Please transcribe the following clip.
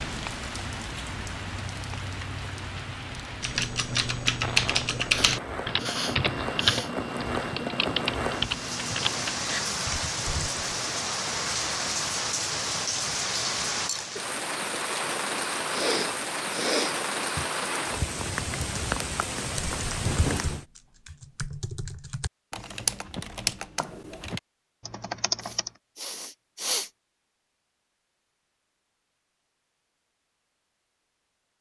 (no speech)